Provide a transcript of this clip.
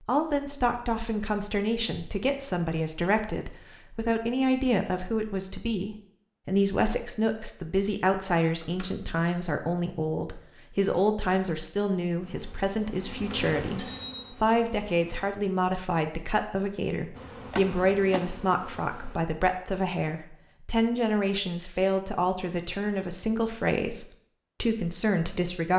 All then stalked off in consternation to get somebody as directed, without any idea of who it was to be. And these Wessex nooks, the busy outsiders' ancient times are only old. His old times are still new, his present is futurity. 5 decades hardly modified the cut of a gaiter, the embroidery of a smock frock by the breadth of a hair. 10 generations failed to alter the turn of a single phrase, too concerned to disregard